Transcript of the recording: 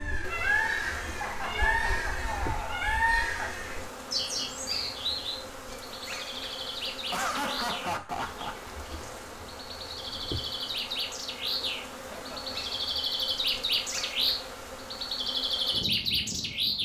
(no speech)